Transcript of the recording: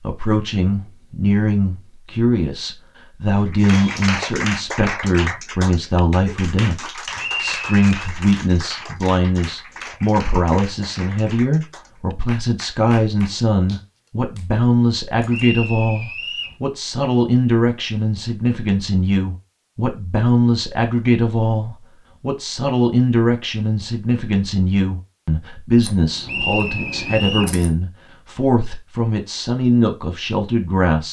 approaching, nearing, curious, thou dim, uncertain spectre, bringest thou life or death? Strength, weakness, blindness, more paralysis and heavier, or placid skies and sun? What boundless aggregate of all? What subtle indirection and significance in you? What boundless aggregate of all? What subtle indirection and significance in you? Business, politics had ever been, forth from its sunny nook of sheltered grass,